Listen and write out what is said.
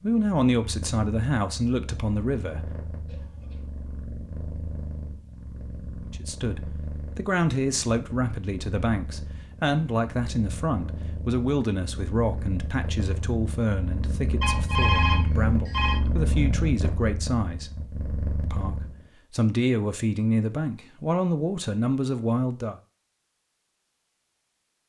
We were now on the opposite side of the house and looked upon the river, which it stood. The ground here sloped rapidly to the banks, and, like that in the front, was a wilderness with rock and patches of tall fern and thickets of thorn and bramble, with a few trees of great size. Park. Some deer were feeding near the bank, while on the water numbers of wild duck.